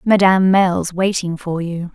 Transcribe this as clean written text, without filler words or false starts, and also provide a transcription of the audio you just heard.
Madame Mel's waiting for you.